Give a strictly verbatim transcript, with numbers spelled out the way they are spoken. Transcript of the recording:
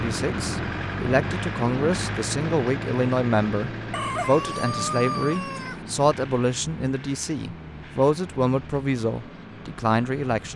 six, elected to Congress, the single Whig Illinois member, voted anti-slavery, sought abolition in the D C, voted Wilmot Proviso, declined re-election.